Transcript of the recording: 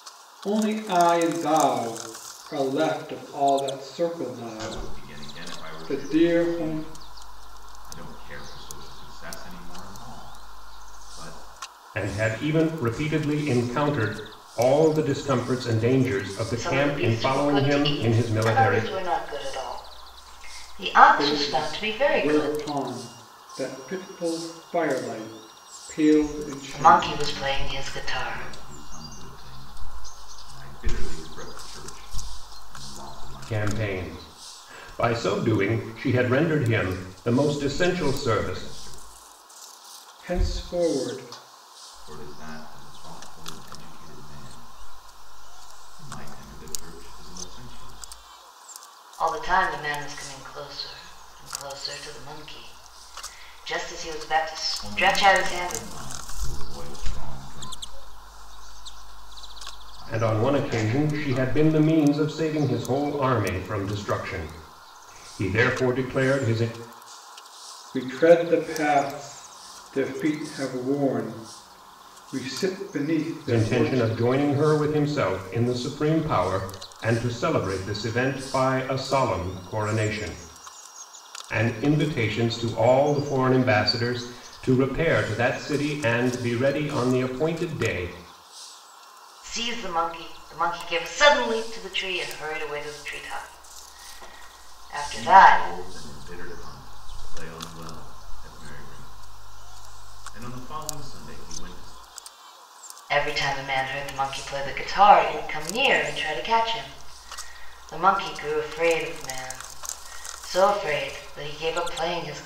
Only I and God are left of all that circle now. I would begin again if I were the dear home. I don't care for social success anymore at all. But... and had even repeatedly encountered all the discomforts and dangers of the camp in following him in his military. Others were not good at all. The ox was found to be very good. Whereupon that fitful firelight paled and shone. The monkey was playing his guitar. Campaigns. By so doing, she had rendered him the most essential service. Henceforward, for it is that as a thoughtful and educated man who might enter the church as a licentiate. All the time the man was coming closer and closer to the monkey. Just as he was about to stretch out his hand. And on one occasion she had been the means of saving his whole army from destruction. He therefore declared his... We tread the paths their feet have worn. We sit beneath the intention of joining her with himself in the supreme power and to celebrate this event by a solemn coronation. And invitations to all the foreign ambassadors to repair to that city and be ready on the appointed day. Seized the monkey gave a sudden leap to the tree and hurried away to the treetop. After that... And on the following Sunday he went. Every time a man heard the monkey play the guitar, he would come near and try to catch him. The monkey grew afraid of the man, so afraid that he gave up playing his